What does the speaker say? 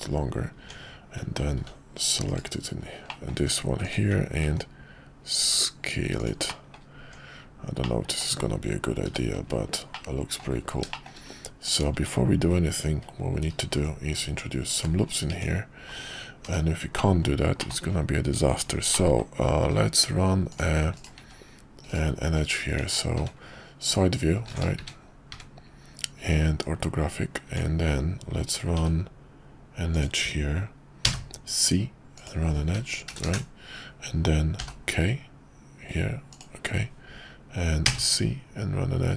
longer, and then select it in this one here and scale it. I don't know if this is gonna be a good idea, but it looks pretty cool. So before we do anything, what we need to do is introduce some loops in here, and if we can't do that, it's gonna be a disaster. So let's run an edge here. So side view, right, and orthographic, and then let's run an edge here, C, and run an edge, right, and then K here, okay, and C, and run an edge.